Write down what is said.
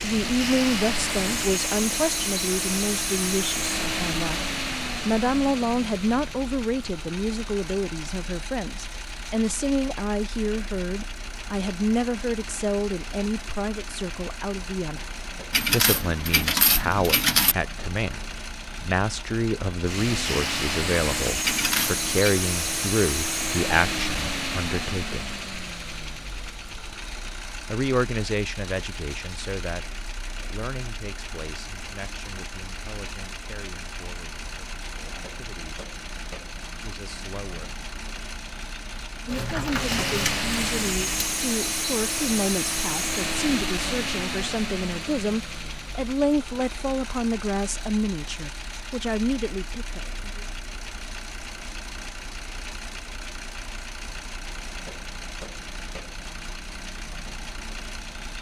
The evening thus spent was unquestionably the most delicious of her life. Madame Lalande had not overrated the musical abilities of her friends, and the singing I here heard, I had never heard excelled in any private circle out of Vienna. Discipline means power at command, mastery of the resources available for carrying through the action undertaken. A reorganization of education so that learning takes place in connection with the intelligent carrying forward of activities is a slower. And the cousin didn't think easily for a few moments past that seemed to be searching for something in her bosom, at length let fall upon the grass a miniature, which I immediately picked up.